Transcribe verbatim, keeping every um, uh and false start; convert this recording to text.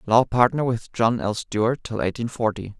law partner with John L. Stuart till eighteen forty.